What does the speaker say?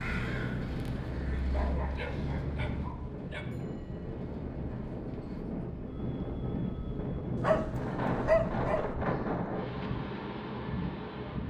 (no speech)